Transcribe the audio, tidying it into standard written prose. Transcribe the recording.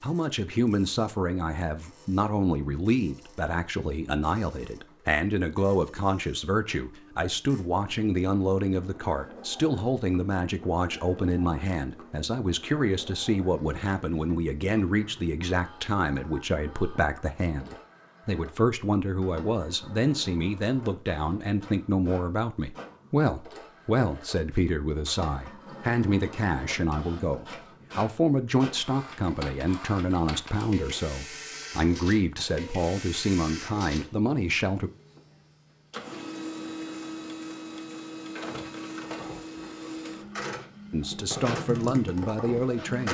How much of human suffering I have not only relieved, but actually annihilated. And in a glow of conscious virtue, I stood watching the unloading of the cart, still holding the magic watch open in my hand, as I was curious to see what would happen when we again reached the exact time at which I had put back the hand. They would first wonder who I was, then see me, then look down and think no more about me. Well, said Peter with a sigh. Hand me the cash and I will go. I'll form a joint stock company and turn an honest pound or so. I'm grieved, said Paul, to seem unkind. The money shall to... to start for London by the early train.